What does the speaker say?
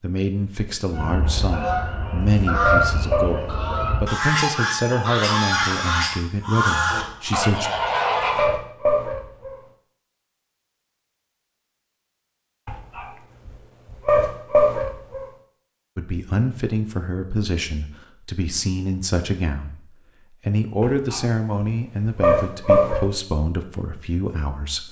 The maiden fixed a large sum, many pieces of gold, but the princess had set her heart on an anchor and gave it readily. She searched would be unfitting for her position to be seen in such a gown, and he ordered the ceremony and the banquet to be postponed for a few hours.